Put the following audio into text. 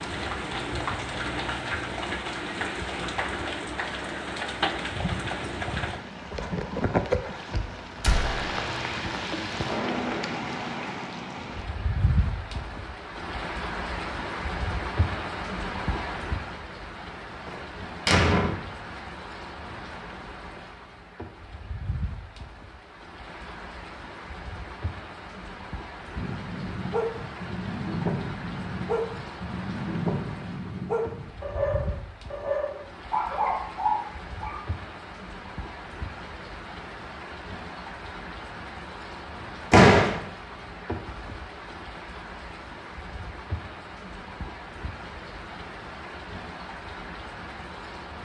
(no speech)